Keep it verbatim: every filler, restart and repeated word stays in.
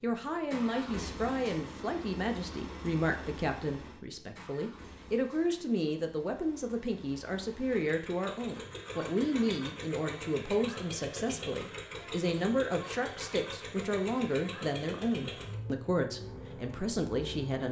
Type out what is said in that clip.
"Your high and mighty, spry and flighty Majesty," remarked the captain, respectfully, "it occurs to me that the weapons of the Pinkies are superior to our own. What we need, in order to oppose them successfully, is a number of sharp sticks which are longer than their own." The cords, and presently she had a